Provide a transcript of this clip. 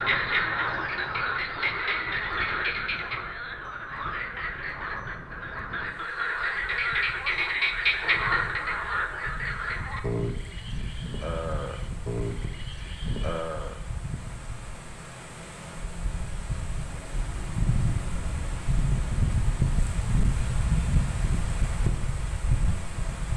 (no speech)